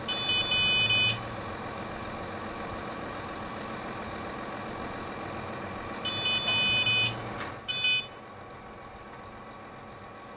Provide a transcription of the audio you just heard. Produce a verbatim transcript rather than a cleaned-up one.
(no speech)